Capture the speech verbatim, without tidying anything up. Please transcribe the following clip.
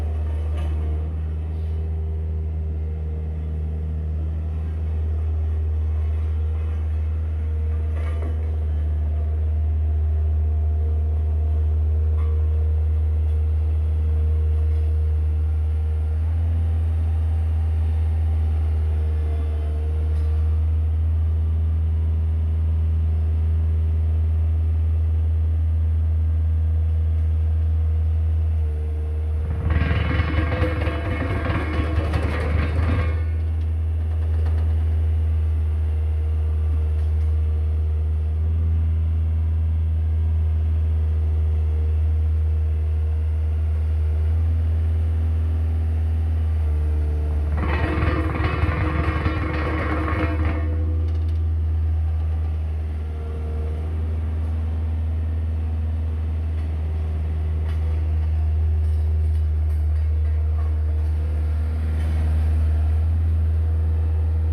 (no speech)